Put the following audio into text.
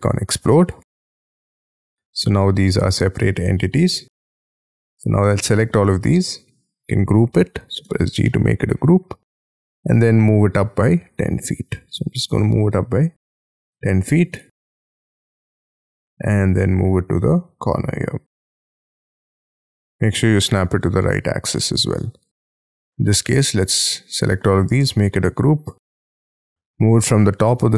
on explode. So now these are separate entities. So now I'll select all of these. You can group it. So press G to make it a group. And then move it up by 10 feet. So I'm just going to move it up by 10 feet. And then move it to the corner here. Make sure you snap it to the right axis as well. In this case, let's select all of these, make it a group. Move it from the top of the